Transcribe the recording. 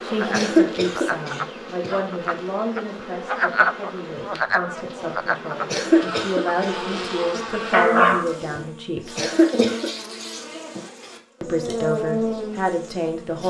Patients of each sign, like one who had long been oppressed by the heavy weight of constant self-control, and she allowed a few tears to fall heated down her cheeks. At Dover had obtained the whole